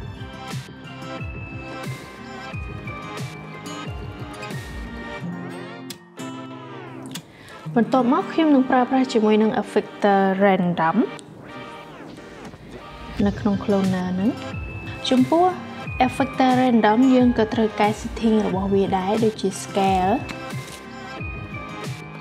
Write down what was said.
បន្ទាប់មកខ្ញុំនឹងប្រើប្រាស់ជាមួយនឹង effect random នៅក្នុង cloner ហ្នឹងចំពោះ effect random យើងក៏ត្រូវកែ setting របស់វាដែរដូចជា scale